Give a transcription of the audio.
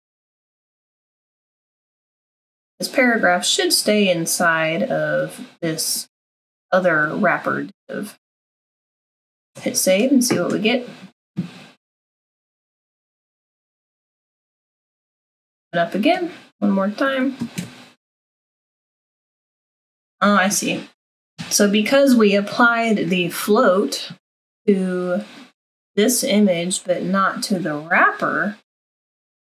This paragraph should stay inside of this other wrapper div. Hit save and see what we get. Open up again, one more time. Oh, I see. So because we applied the float to this image, but not to the wrapper,